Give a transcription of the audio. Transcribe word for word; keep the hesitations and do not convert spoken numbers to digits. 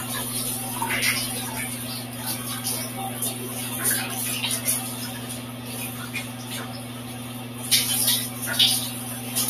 (no speech)